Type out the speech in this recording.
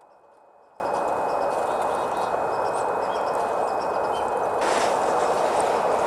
(no speech)